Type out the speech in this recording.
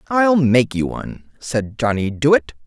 "I'll make you one," said Johnny Dooit.